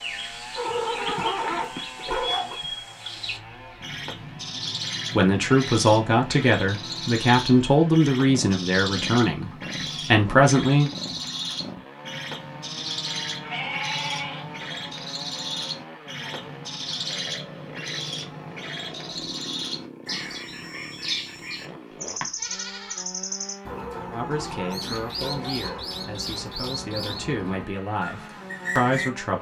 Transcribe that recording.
When the troop was all got together, the captain told them the reason of their returning, and presently, Robbers caved for a whole year, as he supposed the other two might be alive. Cries were troubled.